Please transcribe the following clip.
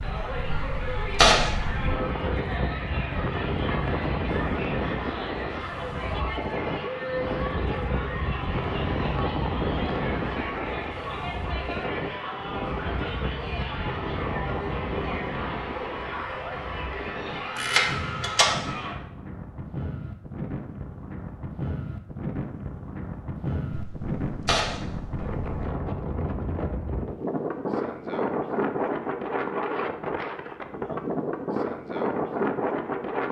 (no speech)